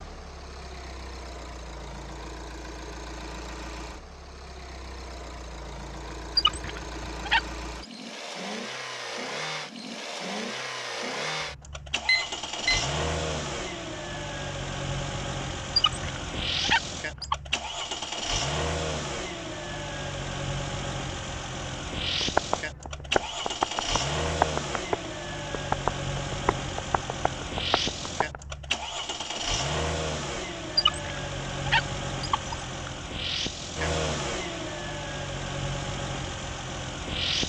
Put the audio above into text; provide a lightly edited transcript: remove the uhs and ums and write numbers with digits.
(no speech)